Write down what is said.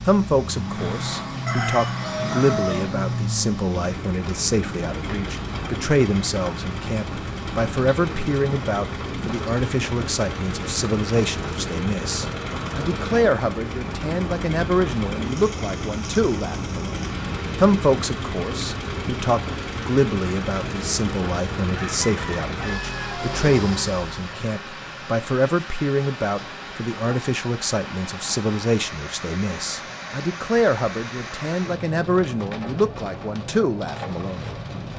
Some folks, of course, who talk glibly about the simple life when it is safely out of reach, betray themselves in camp by forever peering about for the artificial excitements of civilization which they miss. "I declare, Hubbard, you're tanned like an aboriginal, and you look like one, too," laughed Malone. Some folks, of course, who talk glibly about the simple life when it is safely out of reach, betray themselves in camp by forever peering about for the artificial excitements of civilization which they miss. "I declare, Hubbard, you're tanned like an aboriginal, and you look like one, too," laughed Maloney.